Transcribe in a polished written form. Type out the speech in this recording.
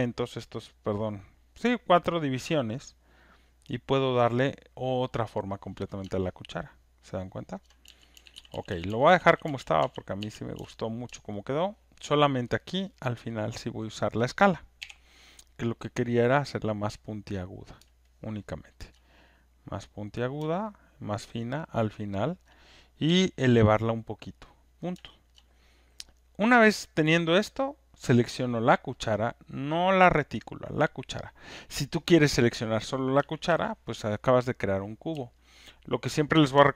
4 divisiones y puedo darle otra forma completamente a la cuchara. ¿Se dan cuenta? Ok, lo voy a dejar como estaba porque a mí sí me gustó mucho cómo quedó. Solamente aquí al final sí voy a usar la escala, que lo que quería era hacerla más puntiaguda únicamente. Más puntiaguda, más fina al final y elevarla un poquito. Punto. Una vez teniendo esto, selecciono la cuchara, no la retícula, la cuchara. Si tú quieres seleccionar solo la cuchara, pues acabas de crear un cubo. Lo que siempre les voy a